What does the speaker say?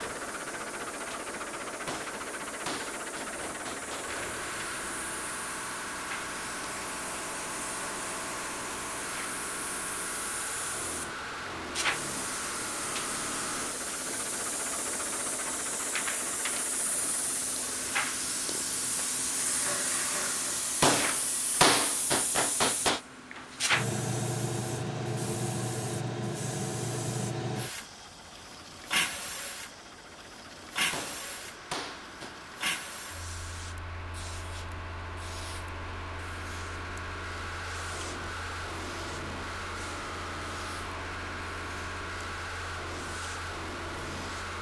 (no speech)